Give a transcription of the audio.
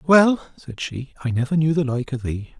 "Well," said she, "I never knew the like of thee.